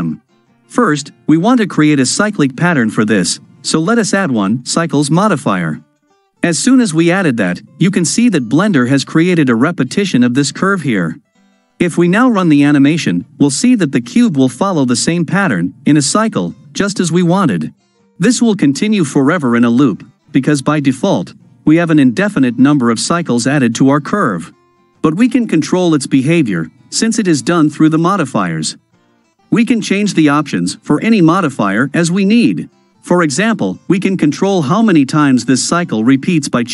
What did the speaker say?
First, we want to create a cyclic pattern for this, so let us add one cycles modifier. As soon as we added that, you can see that Blender has created a repetition of this curve here. If we now run the animation, we'll see that the cube will follow the same pattern, in a cycle, just as we wanted. This will continue forever in a loop, because by default, we have an indefinite number of cycles added to our curve. But we can control its behavior, since it is done through the modifiers. We can change the options for any modifier as we need. For example, we can control how many times this cycle repeats by